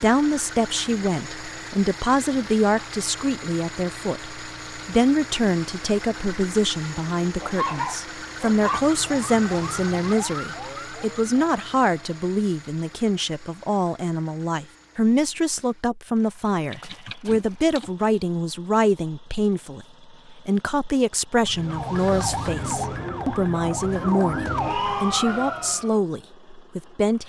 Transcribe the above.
Down the steps she went, and deposited the ark discreetly at their foot, then returned to take up her position behind the curtains. From their close resemblance in their misery, it was not hard to believe in the kinship of all animal life. Her mistress looked up from the fire, where the bit of writing was writhing painfully, and caught the expression of Nora's face, compromising of mourning, and she walked slowly, with bent